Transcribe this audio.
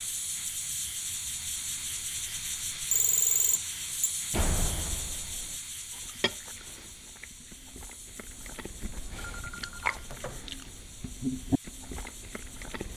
(no speech)